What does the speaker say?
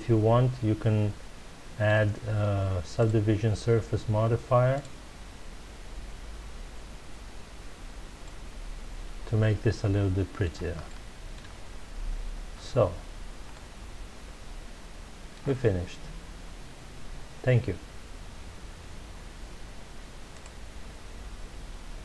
If you want, you can add a subdivision surface modifier to make this a little bit prettier. So we finished. Thank you.